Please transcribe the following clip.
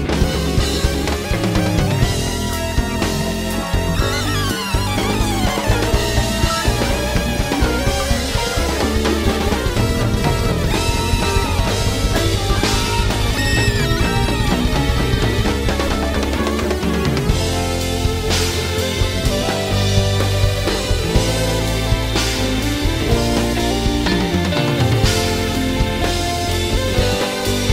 (no speech)